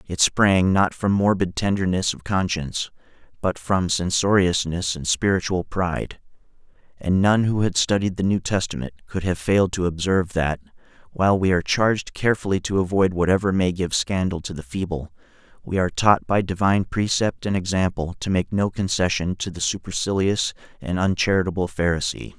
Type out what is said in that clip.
It sprang not from morbid tenderness of conscience, but from censoriousness and spiritual pride. And none who had studied the New Testament could have failed to observe that, while we are charged carefully to avoid whatever may give scandal to the feeble, we are taught by divine precept and example to make no concession to the supercilious and uncharitable Pharisee.